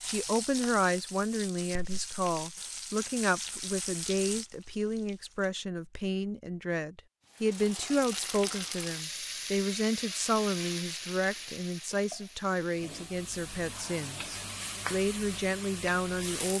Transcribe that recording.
She opened her eyes wonderingly at his call, looking up with a dazed, appealing expression of pain and dread. He had been too outspoken for them. They resented sullenly his direct and incisive tirades against their pet sins. Laid her gently down on the old